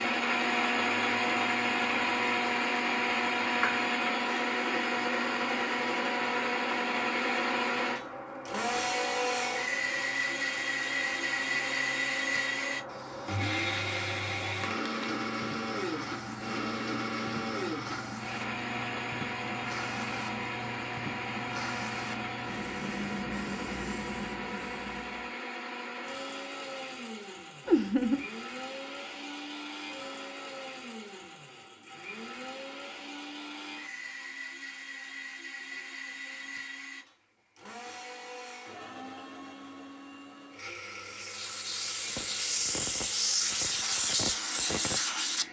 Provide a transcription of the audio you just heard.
(no speech)